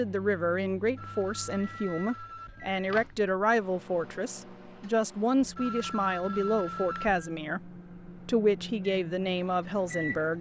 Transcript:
the river in great force and fume, and erected a rival fortress, just 1 Swedish mile below Fort Casimir, to which he gave the name of Helsingborg.